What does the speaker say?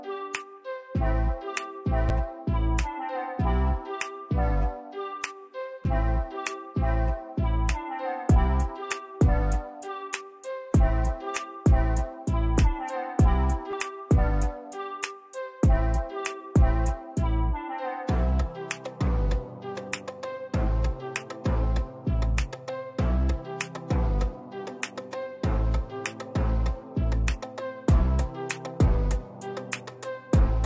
(no speech)